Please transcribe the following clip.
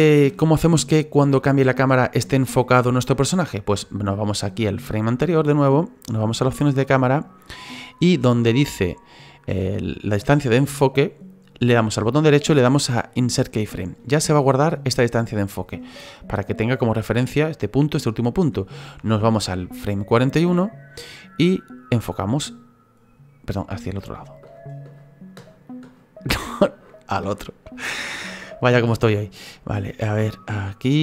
¿Cómo hacemos que cuando cambie la cámara esté enfocado nuestro personaje? Pues nos vamos aquí al frame anterior de nuevo, nos vamos a las opciones de cámara y donde dice la distancia de enfoque, le damos al botón derecho y le damos a Insert Keyframe. Ya se va a guardar esta distancia de enfoque para que tenga como referencia este punto, este último punto. Nos vamos al frame 41 y enfocamos, perdón, hacia el otro lado. Al otro. Vaya como estoy ahí. Vale, a ver, aquí